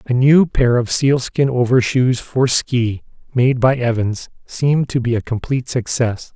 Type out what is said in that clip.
A new pair of sealskin overshoes for ski, made by Evans, seemed to be a complete success.